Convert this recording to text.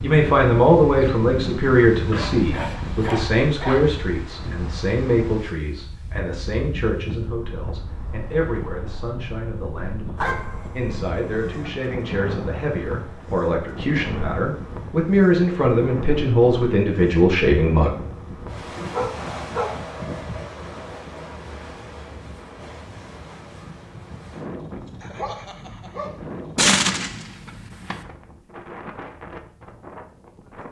You may find them all the way from Lake Superior to the sea, with the same square streets and the same maple trees and the same churches and hotels, and everywhere the sunshine of the land of hope. Inside there are 2 shaving chairs of the heavier, or electrocution matter, with mirrors in front of them and pigeonholes with individual shaving mug.